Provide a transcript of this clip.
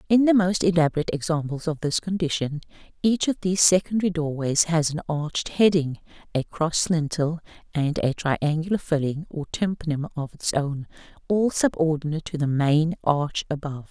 In the most elaborate examples of this condition, each of these secondary doorways has an arched heading, a cross lintel, and a triangular filling or tympanum of its own, all subordinate to the main arch above.